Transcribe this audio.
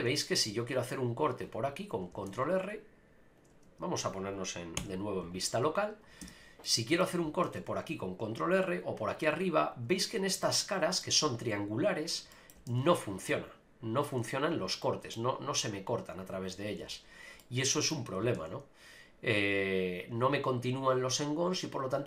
Veis que si yo quiero hacer un corte por aquí con control R, vamos a ponernos de nuevo en vista local. Si quiero hacer un corte por aquí con control R o por aquí arriba, veis que en estas caras, que son triangulares, no funciona. No funcionan los cortes, no se me cortan a través de ellas. Y eso es un problema, ¿no? No me continúan los engons y por lo tanto